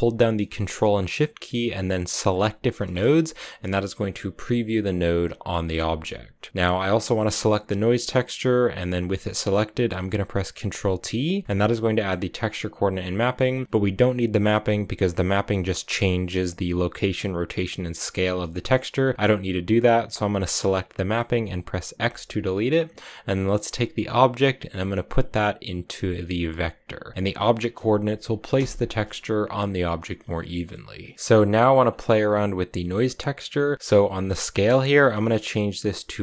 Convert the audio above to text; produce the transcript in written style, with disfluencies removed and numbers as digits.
hold down the Control and Shift key and then select different nodes, and that is going to preview the node on the object. Now I also want to select the noise texture, and then with it selected, I'm going to press Control T, and that is going to add the texture coordinate and mapping, but we don't need the mapping because the mapping just changes the location, rotation, and scale of the texture. I don't need to do that, so I'm going to select the mapping and press X to delete it, and then let's take the object and I'm going to put that into the vector, and the object coordinates will place the texture on the object more evenly. So now I want to play around with the noise texture. So on the scale here, I'm going to change this to